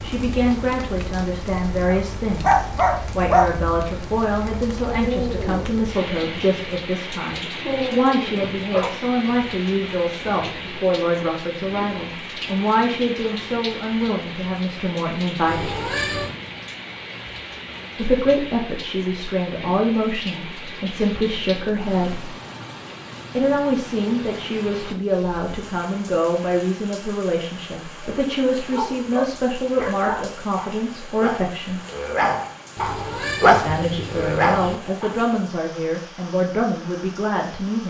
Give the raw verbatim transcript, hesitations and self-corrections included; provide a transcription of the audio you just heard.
She began gradually to understand various things. Why Arabella Trefoil had been so anxious to come to Mistletoe just at this time; why she had behaved so unlike her usual self before Lord Rufford's arrival; and why she had been so unwilling to have Mr. Morton invited. With a great effort she restrained all emotion, and simply shook her head. It had always seemed that she was to be allowed to come and go by reason of her relationship, but that she was to receive no special mark of confidence or affection. "That manages very well, as the Drummonds are here, and Lord Drummond would be glad to meet him."